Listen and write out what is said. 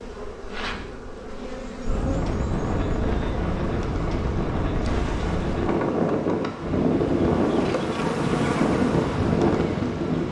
(no speech)